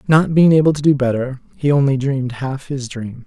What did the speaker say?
Not being able to do better, he only dreamed half his dream.